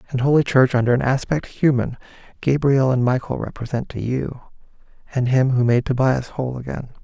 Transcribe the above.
and Holy Church under an aspect human, Gabriel and Michael represent to you, and him who made Tobias whole again.